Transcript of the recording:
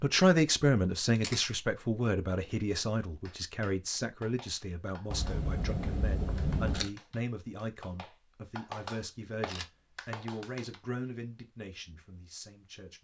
But try the experiment of saying a disrespectful word about a hideous idol which is carried sacrilegiously about Moscow by drunken men under the name of the icon of the Iversky Virgin, and you will raise a groan of indignation from these same churchmen.